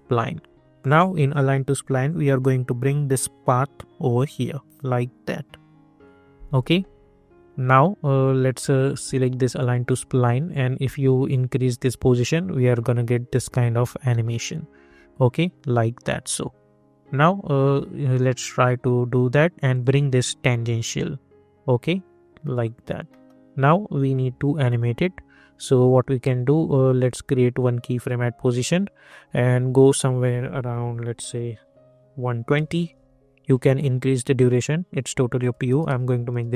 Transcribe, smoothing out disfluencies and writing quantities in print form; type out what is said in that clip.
spline. Now in align to spline, we are going to bring this path over here like that. Okay. Now let's select this align to spline, and if you increase this position, we are gonna get this kind of animation. Okay, like that. So now let's try to do that and bring this tangential. Okay, like that. Now we need to animate it. So what we can do, let's create one keyframe at position and go somewhere around, let's say 120. You can increase the duration, it's totally up to you. I'm going to make this